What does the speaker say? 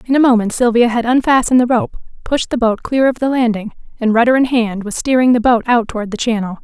In a moment Sylvia had unfastened the rope, pushed the boat clear of the landing, and rudder in hand was steering the boat out toward the channel.